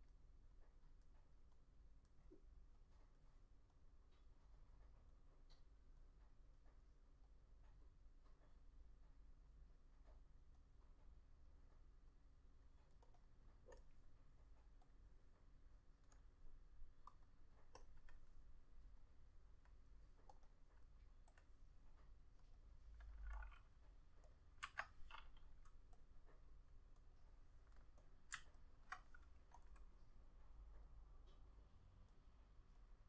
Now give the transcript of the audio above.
(no speech)